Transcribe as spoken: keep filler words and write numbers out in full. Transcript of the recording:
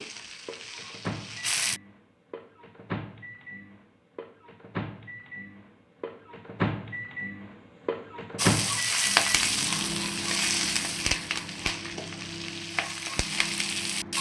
(no speech)